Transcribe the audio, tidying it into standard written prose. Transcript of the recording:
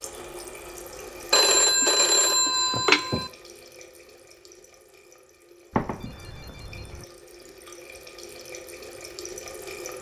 (no speech)